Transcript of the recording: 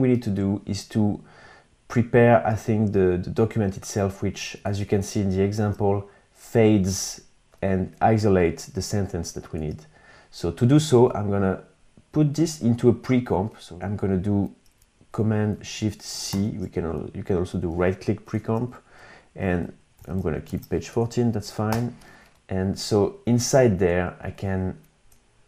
we need to do is to prepare, I think, the document itself, which, as you can see in the example, fades and isolates the sentence that we need. So to do so, I'm going to put this into a pre-comp. So I'm going to do Command-Shift-C. You can also do right-click pre-comp, and I'm going to keep page 14, that's fine. And so inside there, I can